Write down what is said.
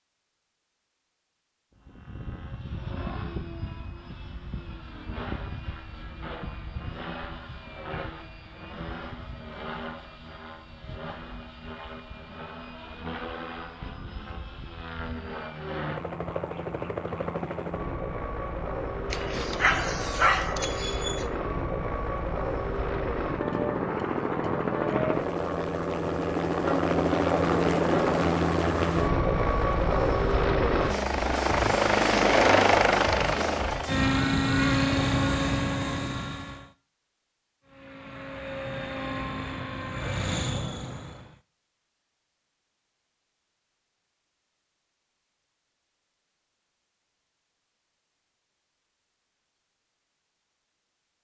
(no speech)